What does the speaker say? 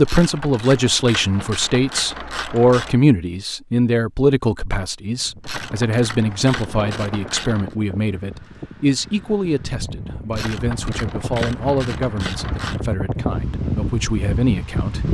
the principle of legislation for states or communities in their political capacities, as it has been exemplified by the experiment we have made of it, is equally attested by the events which have befallen all other governments of the Confederate kind, of which we have any account,